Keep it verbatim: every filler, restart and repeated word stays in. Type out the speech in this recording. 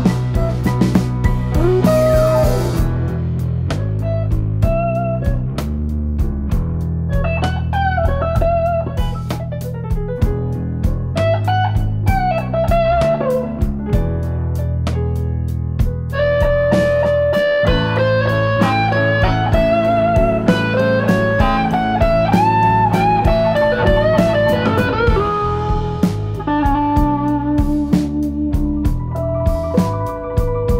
(no speech)